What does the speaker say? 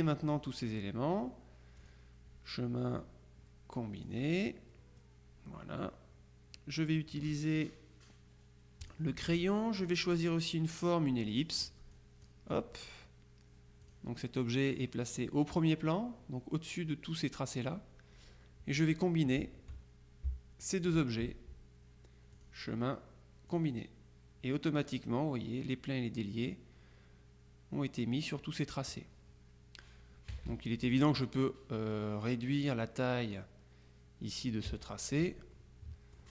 Et maintenant tous ces éléments, chemin combiné, voilà. Je vais utiliser le crayon, je vais choisir aussi une forme, une ellipse. Hop. Donc cet objet est placé au premier plan, donc au-dessus de tous ces tracés-là. Et je vais combiner ces deux objets, chemin combiné. Et automatiquement, vous voyez, les pleins et les déliés ont été mis sur tous ces tracés. Donc il est évident que je peux réduire la taille ici de ce tracé.